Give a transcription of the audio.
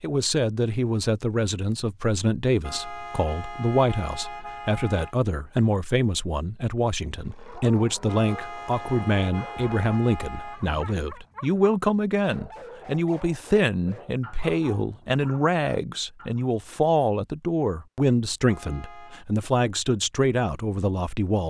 It was said that he was at the residence of President Davis, called the White House, after that other and more famous one at Washington, in which the lank, awkward man Abraham Lincoln now lived. "You will come again, and you will be thin and pale and in rags, and you will fall at the door." Wind strengthened, and the flag stood straight out over the lofty wall.